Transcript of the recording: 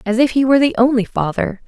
as if he were the only father.